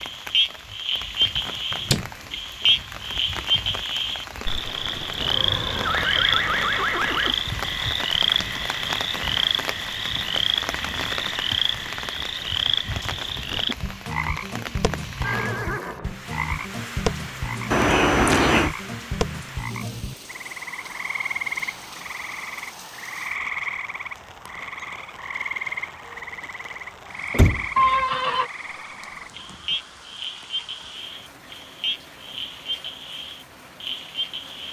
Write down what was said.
(no speech)